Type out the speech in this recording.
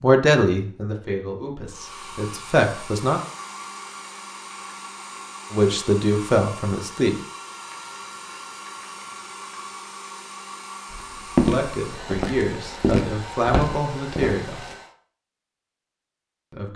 more deadly than the fatal Upas. Its effect was not which the dew fell from its sleep. Collected for years of inflammable material